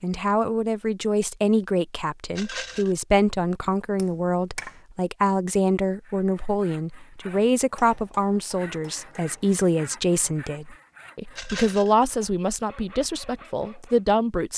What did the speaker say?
and how it would have rejoiced any great captain who was bent on conquering the world, like Alexander or Napoleon, to raise a crop of armed soldiers as easily as Jason did. Because the law says we must not be disrespectful to the dumb brutes